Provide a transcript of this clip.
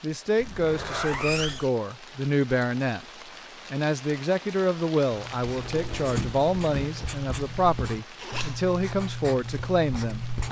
The estate goes to Sir Bernard Gore, the new baronet, and as the executor of the will I will take charge of all moneys and of the property until he comes forward to claim them.